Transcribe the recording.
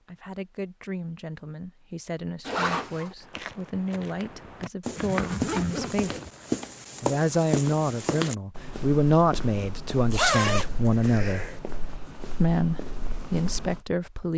"I've had a good dream, gentlemen," he said in a strange voice, with a new light, as of joy, in his face. "And as I am not a criminal, we were not made to understand one another." The inspector of police